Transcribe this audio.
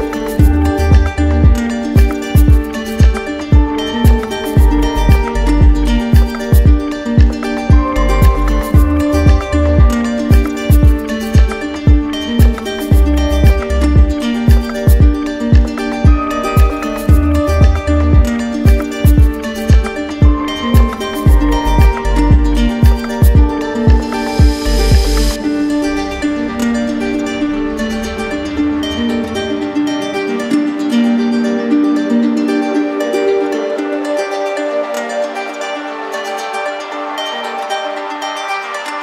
(no speech)